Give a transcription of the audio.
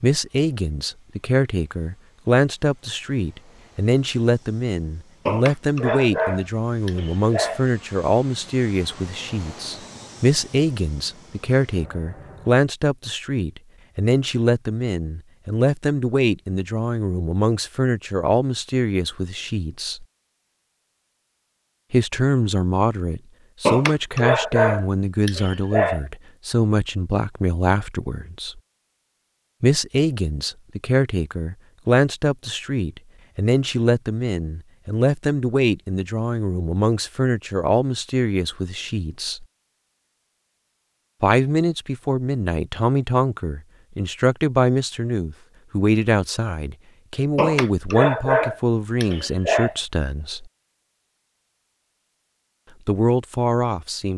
Miss Agins, the caretaker, glanced up the street, and then she let them in, and left them to wait in the drawing room amongst furniture all mysterious with sheets. Miss Agins, the caretaker, glanced up the street, and then she let them in, and left them to wait in the drawing room amongst furniture all mysterious with sheets. His terms are moderate, so much cash down when the goods are delivered, so much in blackmail afterwards. Miss Agins, the caretaker, glanced up the street, and then she let them in, and left them to wait in the drawing room amongst furniture all mysterious with sheets. 5 minutes before midnight, Tommy Tonker, instructed by Mr. Knuth, who waited outside, came away with 1 pocketful of rings and shirt studs. The world far off seemed